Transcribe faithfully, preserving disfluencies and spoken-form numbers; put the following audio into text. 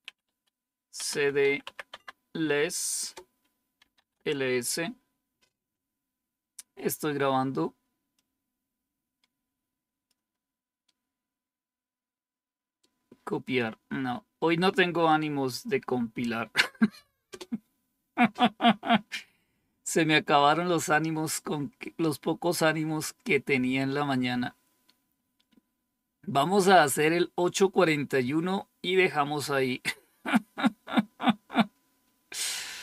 cd les ls. Estoy grabando. Copiar. No, hoy no tengo ánimos de compilar. Se me acabaron los ánimos con los pocos ánimos que tenía en la mañana. Vamos a hacer el ocho cuarenta y uno y dejamos ahí.